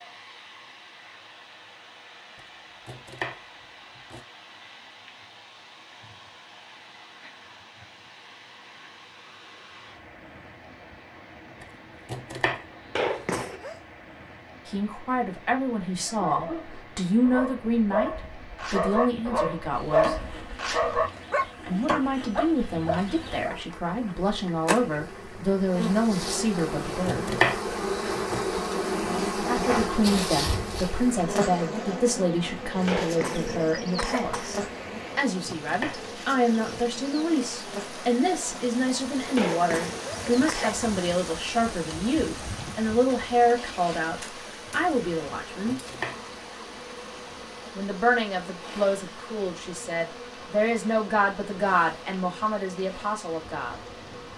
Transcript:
He inquired of everyone he saw, "Do you know the Green Knight?" But the only answer he got was, "And what am I to do with them when I get there?" she cried, blushing all over, though there was no one to see her but the bird. After the queen's death, the princess begged that this lady should come to live with her in the palace. "As you see, Rabbit, I am not thirsty in the least, and this is nicer than any water. We must have somebody a little sharper than you." And the little hare called out, "I will be the watchman." When the burning of the blows had cooled, she said, "There is no God but the God, and Mohammed is the apostle of God."